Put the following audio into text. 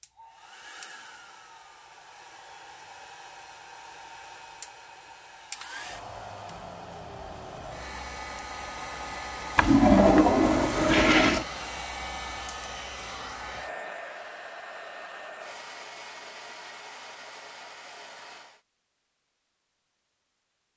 (no speech)